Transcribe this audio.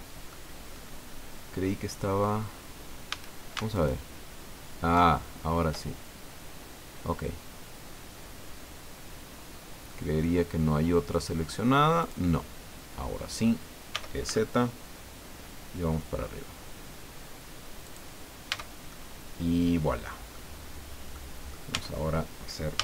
Creí que estaba... Vamos a ver. Ah, ahora sí. Ok. Creería que no hay otra seleccionada. No. Ahora sí. EZ. Y vamos para arriba. Y voilà. Vamos ahora a hacer